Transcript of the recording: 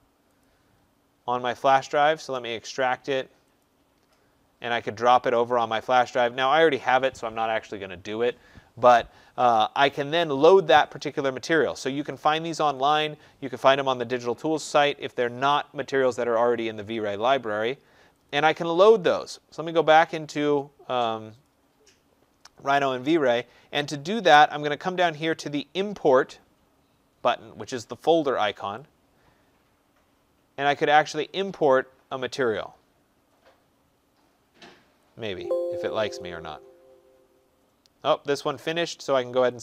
on my flash drive. So let me extract it, and I could drop it over on my flash drive. Now I already have it, so I'm not actually going to do it, but I can then load that particular material. So you can find these online. You can find them on the Digital Tools site if they're not materials that are already in the V-Ray library. And I can load those. So let me go back into Rhino and V-Ray. And to do that, I'm going to come down here to the Import button, which is the folder icon. And I could actually import a material. Maybe, if it likes me or not. Oh, this one finished, so I can go ahead and